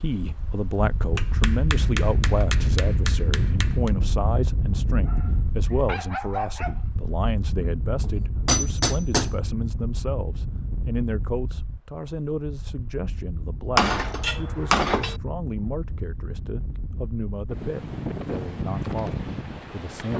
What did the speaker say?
He, of the black coat, tremendously outwaxed his adversary in point of size and strength, as well as in ferocity. The lions they had bested were splendid specimens themselves, and in their coats Tarzan noted a suggestion of the black, which was such a strongly marked characteristic of Numa the Pit, though not far, for the same